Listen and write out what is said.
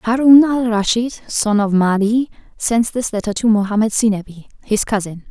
Harun al-Rashid, son of Mahdi, sends this letter to Muhammad Zinebi, his cousin.